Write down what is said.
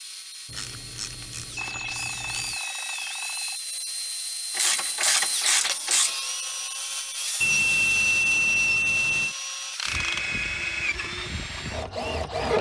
(no speech)